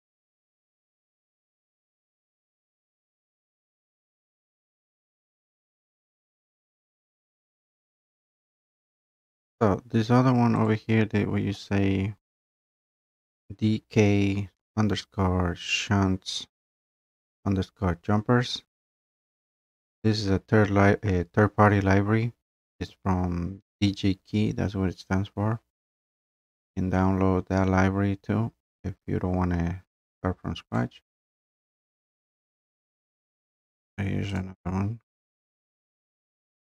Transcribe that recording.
So this other one over here, that where you say DK underscore shunts underscore jumpers. This is a third party library. It's from DJKey. That's what it stands for. You can download that library too if you don't want to start from scratch. Here's another one.